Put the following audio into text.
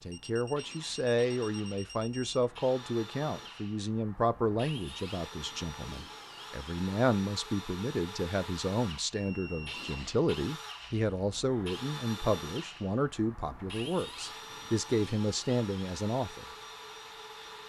Take care of what you say, or you may find yourself called to account for using improper language about this gentleman. Every man must be permitted to have his own standard of gentility. He had also written and published 1 or 2 popular works. This gave him a standing as an author.